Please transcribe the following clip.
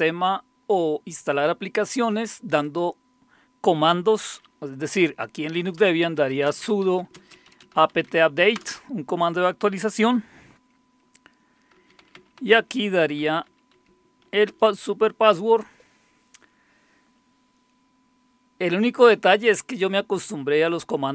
sistema o instalar aplicaciones dando comandos. Es decir, aquí en Linux Debian daría sudo apt-update, un comando de actualización. Y aquí daría el super password. El único detalle es que yo me acostumbré a los comandos